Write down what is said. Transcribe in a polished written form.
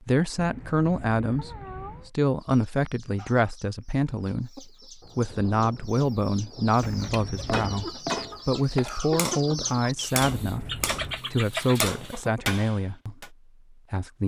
There sat Colonel Adams, still unaffectedly dressed as a pantaloon, with the knobbed whalebone nodding above his brow, but with his poor old eyes sad enough to have sobered a Saturnalia. Asked the